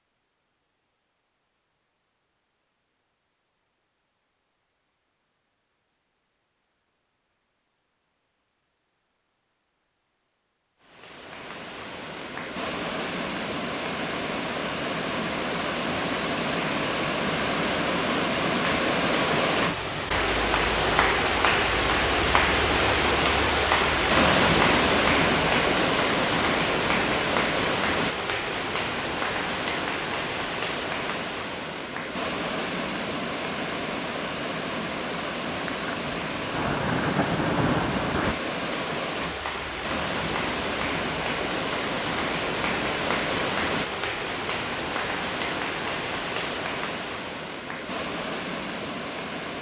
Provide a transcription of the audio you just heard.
(no speech)